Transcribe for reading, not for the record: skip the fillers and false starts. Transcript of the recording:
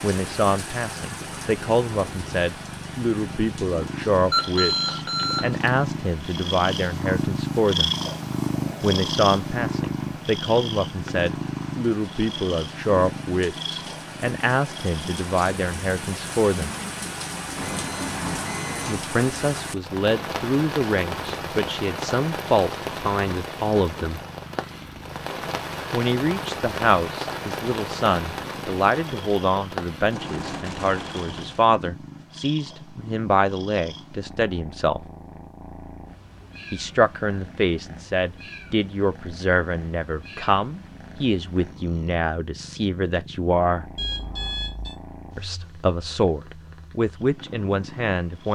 When they saw him passing, they called him up and said, "Little people have sharp wits," and asked him to divide their inheritance for them. When they saw him passing, they called him up and said, "Little people have sharp wits," and asked him to divide their inheritance for them. The princess was led through the ranks, but she had some fault to find with all of them. When he reached the house, his little son, delighted to hold on to the benches and totter towards his father, seized him by the leg to steady himself. He struck her in the face and said, "Did your preserver never come? He is with you now, deceiver that you are." Of a sword, with which in one's hand, if one